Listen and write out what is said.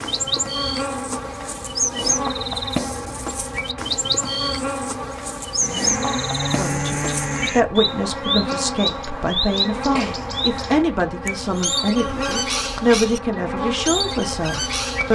That witness could not escape by paying a fine. If anybody can summon anybody, nobody can ever be sure of herself.